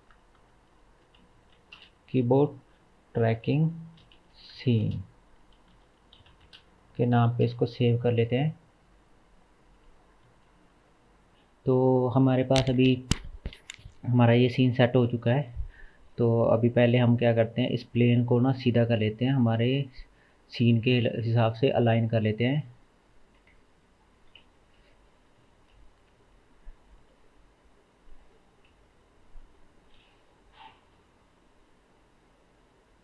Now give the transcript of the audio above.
Keyboard trekking scene के नाम पे इसको सेव कर लेते हैं। तो हमारे पास अभी हमारा ये सीन सेट हो चुका है। तो अभी पहले हम क्या करते हैं, इस प्लेन को ना सीधा कर लेते हैं, हमारे सीन के हिसाब से अलाइन कर लेते हैं।